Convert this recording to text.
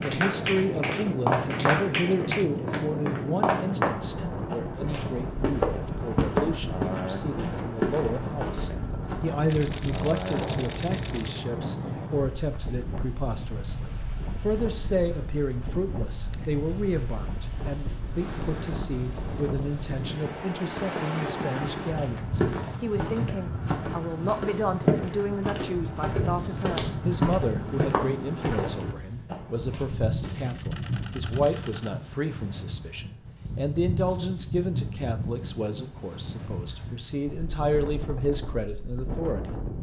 The history of England had never hitherto afforded one instance where any great movement or revolution proceeded from the lower house. He either neglected to attack these ships or attempted it preposterously. Further stay appearing fruitless, they were re-embarked, and the fleet put to sea with an intention of intercepting the Spanish galleons. He was thinking, I will not be daunted from doing as I choose by the thought of her. His mother, who had great influence over him, was a professed Catholic. His wife was not free from suspicion, and the indulgence given to Catholics was, of course, supposed to proceed entirely from his credit and authority.